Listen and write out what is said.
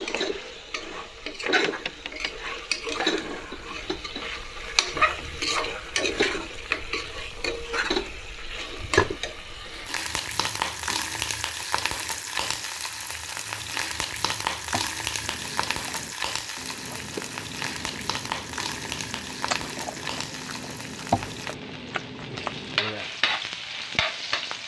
(no speech)